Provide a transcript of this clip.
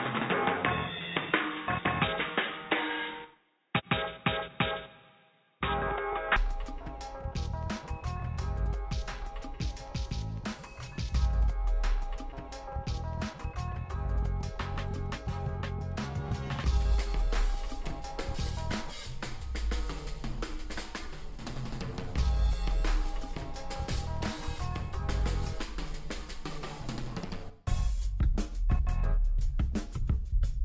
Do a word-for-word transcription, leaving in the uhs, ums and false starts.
(no speech)